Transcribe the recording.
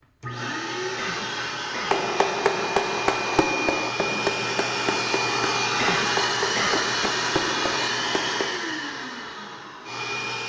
(no speech)